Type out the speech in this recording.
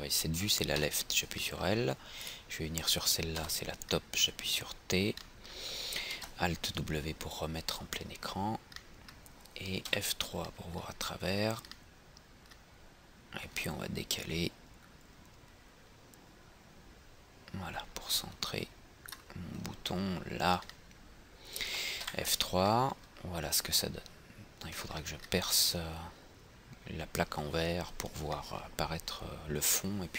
Cette vue c'est la left, j'appuie sur L. Je vais venir sur celle-là, c'est la top, j'appuie sur T. Alt W pour remettre en plein écran. Et F3 pour voir à travers. Et puis on va décaler. Voilà, pour centrer mon bouton là. F3, voilà ce que ça donne. Il faudra que je perce la plaque en verre pour voir apparaître le fond et puis